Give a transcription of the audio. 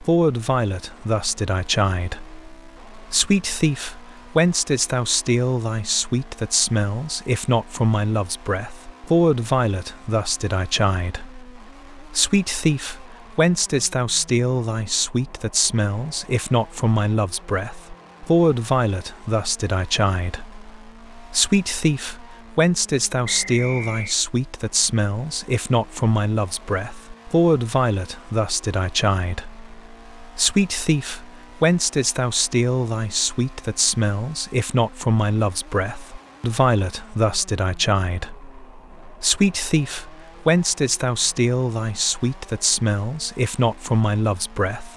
Forward violet, thus did I chide. Sweet thief, whence didst thou steal thy sweet that smells, if not from my love's breath? Forward violet, thus did I chide. Sweet thief, whence didst thou steal thy sweet that smells, if not from my love's breath? Forward violet, thus did I chide. Sweet thief, whence didst thou steal thy sweet that smells, if not from my love's breath? Forward violet, thus did I chide. Sweet thief, whence didst thou steal thy sweet that smells, if not from my love's breath? Violet, thus did I chide. Sweet thief, whence didst thou steal thy sweet that smells, if not from my love's breath?